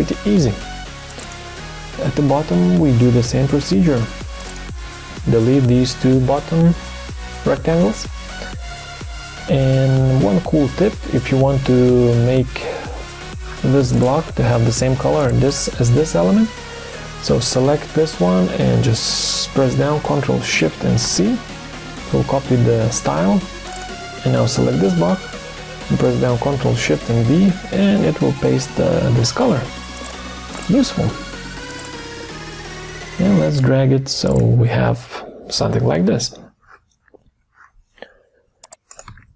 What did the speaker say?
pretty easy. At the bottom we do the same procedure. Delete these two bottom rectangles. And one cool tip, if you want to make this block to have the same color as this element, so select this one and just press down, Ctrl Shift and C. We'll copy the style, and now select this block and press down, Ctrl Shift and V, and it will paste this color. Useful. And let's drag it so we have something like this.